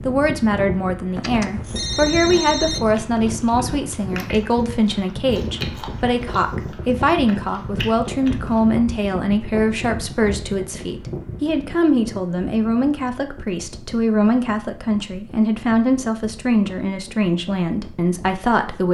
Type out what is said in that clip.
The words mattered more than the air, for here we had before us not a small sweet singer, a goldfinch in a cage, but a cock, a fighting cock with well-trimmed comb and tail and a pair of sharp spurs to its feet. He had come, he told them, a Roman Catholic priest, to a Roman Catholic country, and had found himself a stranger in a strange land. And I thought the